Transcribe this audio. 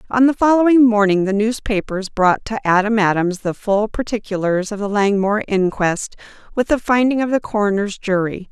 On the following morning, the newspapers brought to Adam Adams the full particulars of the Langmore inquest with the finding of the coroner's jury.